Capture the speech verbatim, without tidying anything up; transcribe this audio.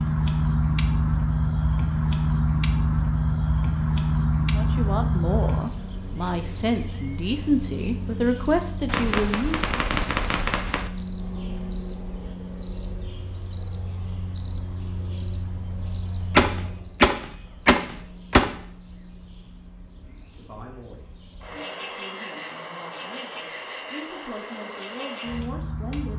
Don't you want more? My sense and decency with a request that you will use. More splendid.